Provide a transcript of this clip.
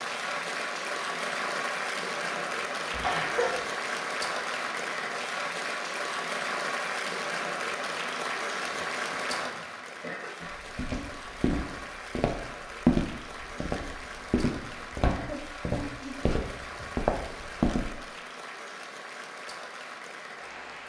(no speech)